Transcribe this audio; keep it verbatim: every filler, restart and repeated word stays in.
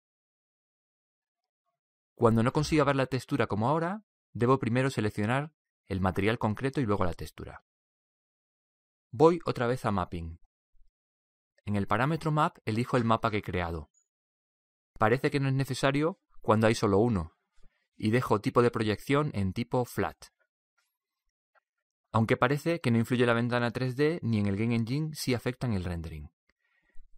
Cuando no consiga ver la textura como ahora, debo primero seleccionar el material concreto y luego la textura. Voy otra vez a Mapping. En el parámetro Map elijo el mapa que he creado. Parece que no es necesario cuando hay solo uno, y dejo tipo de proyección en tipo Flat. Aunque parece que no influye la ventana tres D ni en el Game Engine si afecta en el rendering.